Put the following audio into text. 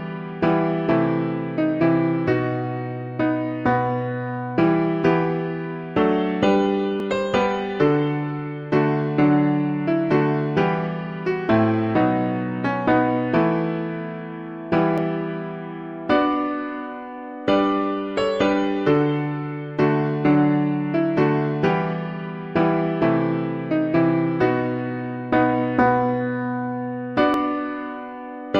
(no speech)